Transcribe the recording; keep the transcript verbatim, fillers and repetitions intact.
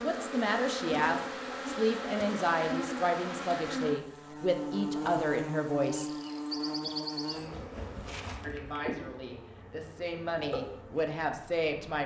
What's the matter, she asked, sleep and anxiety striving sluggishly with each other in her voice. Advisory, the same money would have saved my